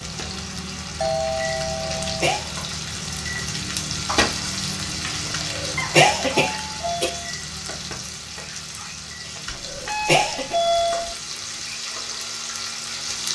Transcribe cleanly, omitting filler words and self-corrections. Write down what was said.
(no speech)